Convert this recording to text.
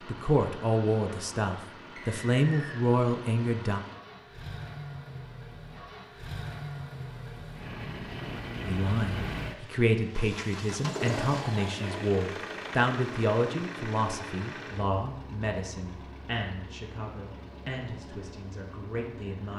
The court all wore the staff, the flame of royal anger damp. He lied. He created patriotism and taught the nation's war, founded theology, philosophy, law, medicine, and Chicago. And his twistings are greatly admired.